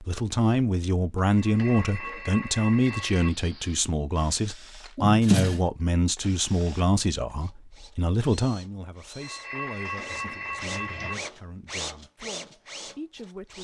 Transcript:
Little time with your brandy and water. Don't tell me that you only take 2 small glasses. I know what men's 2 small glasses are. In a little time you'll have a face all over as if it was made of red currant jam. Each of which